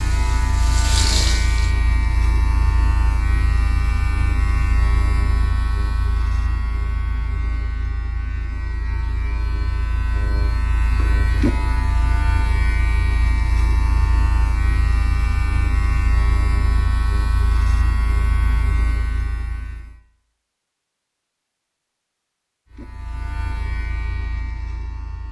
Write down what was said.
(no speech)